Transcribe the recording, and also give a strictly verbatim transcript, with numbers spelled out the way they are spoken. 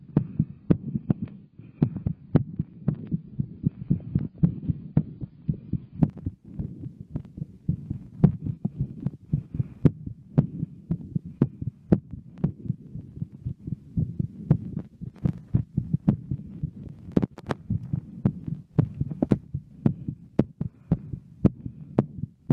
(no speech)